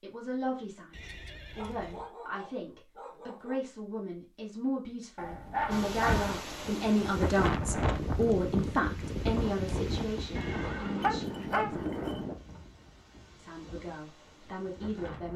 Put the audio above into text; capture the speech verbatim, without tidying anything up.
It was a lovely sight, although, I think, a graceful woman is more beautiful in the gala than any other dance, or, in fact, any other situation in which she plays the sound of a girl, than with either of them.